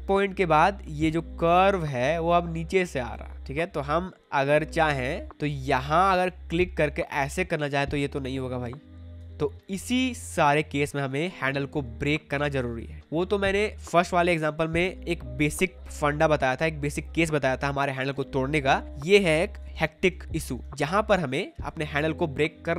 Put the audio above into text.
Point के बाद ये जो कर्व है वो अब नीचे से आ रहा, ठीक है। तो हम अगर चाहें तो यहाँ अगर क्लिक करके ऐसे करना चाहे तो ये तो नहीं होगा भाई। तो इसी सारे केस में हमें हैंडल को ब्रेक करना जरूरी है। वो तो मैंने फर्स्ट वाले एग्जांपल में एक बेसिक फंडा बताया था, एक बेसिक केस बताया था हमारे हैंडल को तोड़ने का। ये है एक हेक्टिक इशू जहां पर हमें अपने हैंडल को ब्रेक करना